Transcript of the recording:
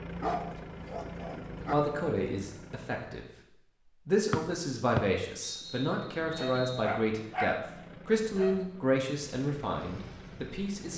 while the coda is effective. This opus is vivacious, but not characterized by great depth. Crystalline, gracious, and refined, the piece is